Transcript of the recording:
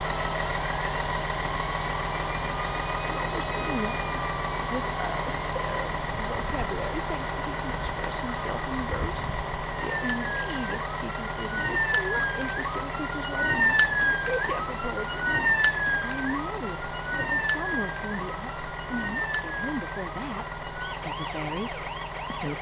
With a fair vocabulary, thanks that he can express himself in verse. Indeed, he concluded, this cannot interest young creatures like me. I'm so deaf for poetry. Yes, I know, but the sun will soon be up, and I must get home before that, said the fairy.